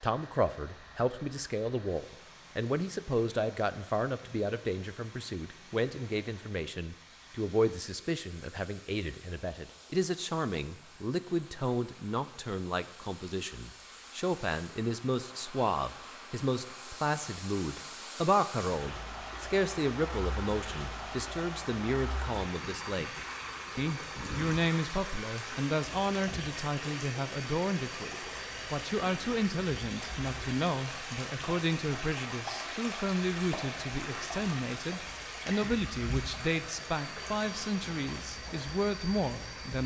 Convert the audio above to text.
Tom Crawford helped me to scale the wall, and when he supposed I had gotten far enough to be out of danger from pursuit, went and gave information to avoid the suspicion of having aided and abetted. It is a charming, liquid-toned, nocturne-like composition. Chopin in his most suave, his most placid mood. A barcarolle, scarcely a ripple of emotion, disturbs the mirrored calm of this lake. Your name is popular, and does honor to the title they have adorned it with. But you are too intelligent not to know that according to a prejudice too firmly rooted to be exterminated, a nobility which dates back 5 centuries is worth more than